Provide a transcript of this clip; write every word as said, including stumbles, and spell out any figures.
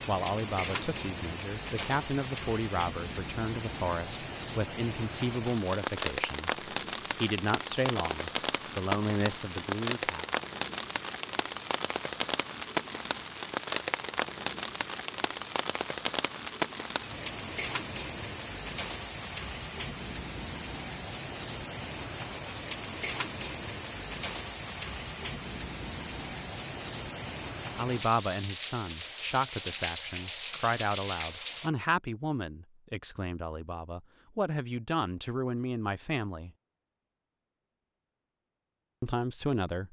While Ali Baba took these measures, the captain of the forty robbers returned to the forest with inconceivable mortification. He did not stay long. The loneliness of the gloomy cabin. Ali Baba and his son, shocked at this action, cried out aloud. "Unhappy woman!" exclaimed Ali Baba. "What have you done to ruin me and my family?" Sometimes to another,